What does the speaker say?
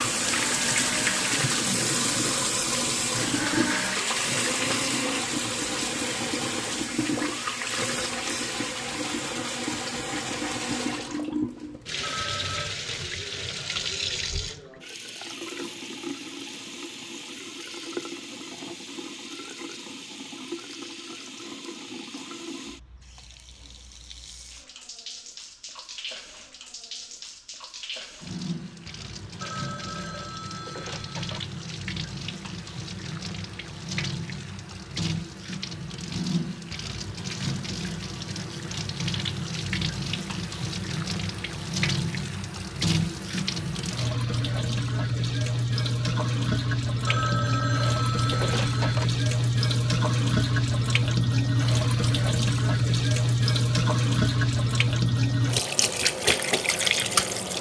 (no speech)